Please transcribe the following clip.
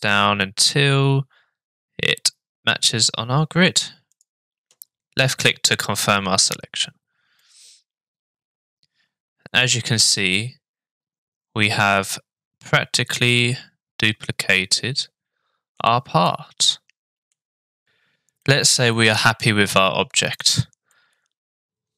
down until it matches on our grid. Left click to confirm our selection. As you can see, we have practically duplicated our part. Let's say we are happy with our object.